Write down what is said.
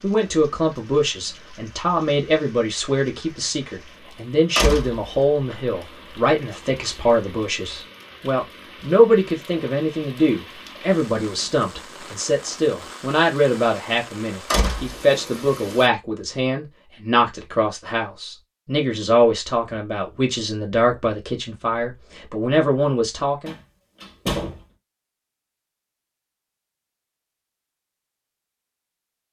We went to a clump of bushes, and Tom made everybody swear to keep the secret, and then showed them a hole in the hill, right in the thickest part of the bushes. Well, nobody could think of anything to do. Everybody was stumped, and sat still. When I had read about half a minute, he fetched the book a whack with his hand, and knocked it across the house. Niggers is always talking about witches in the dark by the kitchen fire, but whenever one was talking,